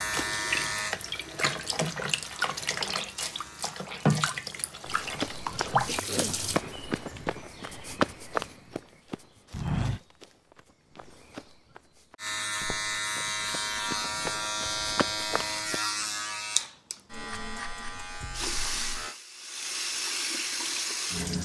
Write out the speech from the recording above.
(no speech)